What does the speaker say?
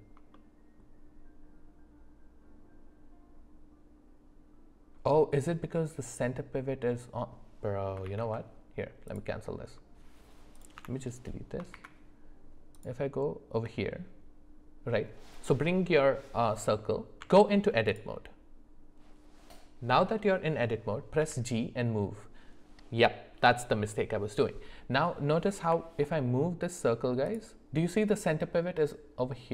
Oh, is it because the center pivot is on? Bro, you know what? Here, let me cancel this. Let me just delete this. If I go over here, right? So bring your circle, go into edit mode. Now that you're in edit mode, press G and move. Yep, that's the mistake I was doing. Now notice how if I move this circle, guys, do you see the center pivot is over here?